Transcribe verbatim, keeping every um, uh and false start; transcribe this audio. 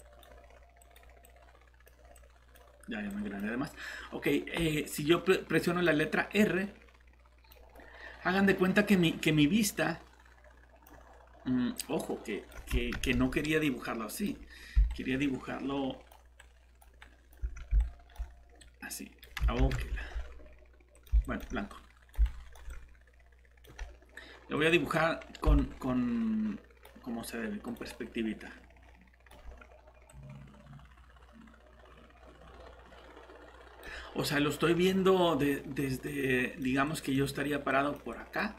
Ya, ya me engrané además. Ok, eh, si yo presiono la letra R, hagan de cuenta que mi, que mi vista, mmm, ojo, que, que, que no quería dibujarlo así. Quería dibujarlo así. Okay. Bueno, blanco. Lo voy a dibujar con, con, ¿cómo se debe? Con perspectivita. O sea, lo estoy viendo de, desde, digamos que yo estaría parado por acá.